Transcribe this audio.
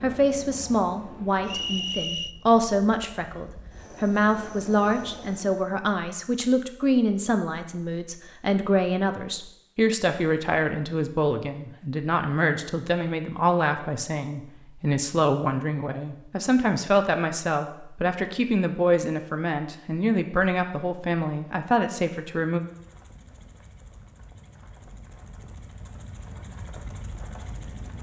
Her face was small, white, and thin, also much freckled. Her mouth was large, and so were her eyes, which looked green in some lights and moods, and gray in others. Here Stuffy retired into his bowl again, and did not emerge till Demmy made them all laugh by saying, in his slow, wondering way, "I've sometimes felt that myself, but after keeping the boys in a ferment, and nearly burning up the whole family, I thought it safer to remove